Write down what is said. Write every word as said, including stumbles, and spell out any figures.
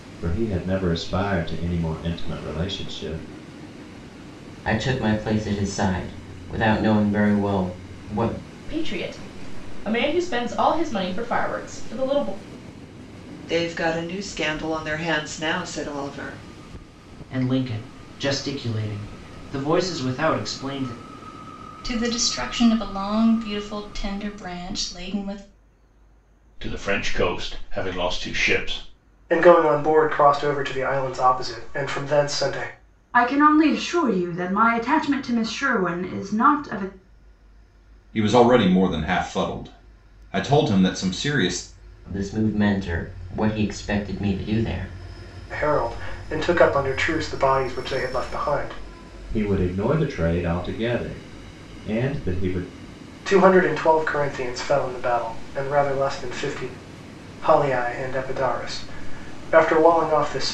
for he had never aspired to any more intimate relationship. I took my place at his side, without knowing very well what... Patriot. A man who spends all his money for fireworks for the little boy. They've got a new scandal on their hands now, said Oliver. And Lincoln, gesticulating. The voices without explained it. To the destruction of a long, beautiful, tender branch laden with... To the French coast, having lost two ships. And going on board crossed over to the islands opposite, and from thence sent a... I can only assure you that my attachment to Miss Sherwin is not of a... He was already more than half fuddled. I told him that some serious... This move meant, or what he expected me to do there. Herald, and took up under truce the bodies which they had left behind. He would ignore the trade altogether, and that he would... Two hundred and twelve Corinthians fell in the battle, and rather less than fifty Hollii and Epidaurus. After walling off this